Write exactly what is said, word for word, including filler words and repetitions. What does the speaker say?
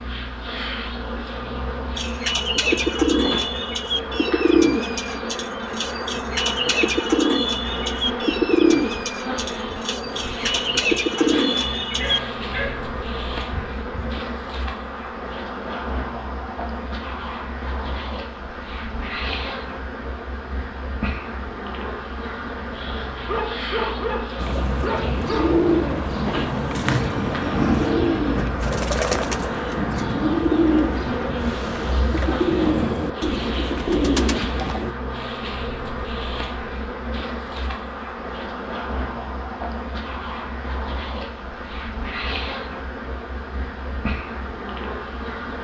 (no speech)